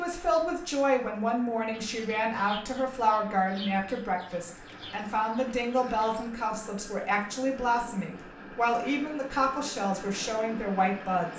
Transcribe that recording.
was filled with joy when one morning she ran out to her flower garden after breakfast and found the dingle bells and cowslips were actually blossoming, while even the cockle shells were showing their white buds.